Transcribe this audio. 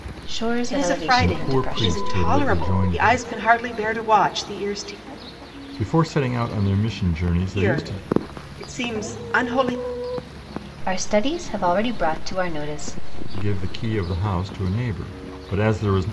Shore's it is a fright. It is intolerable. The eyes can hardly bear to watch, the ears to... Before setting out on their mission journeys, they used to... It seems unholy... Our studies have already brought to our notice. Give the key of the house to a neighbor, but as there was